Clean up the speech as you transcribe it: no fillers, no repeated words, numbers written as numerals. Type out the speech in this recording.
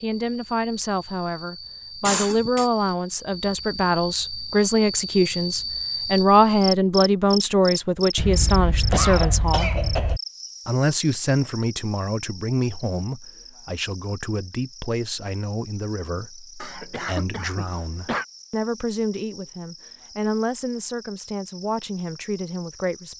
He indemnified himself, however, by the liberal allowance of desperate battles, grisly executions, and raw head and bloody bone stories with which he astonished the servants' hall. "Unless you send for me tomorrow to bring me home, I shall go to a deep place I know in the river and drown." Never presumed to eat with him, and unless in the circumstance of watching him, treated him with great respect.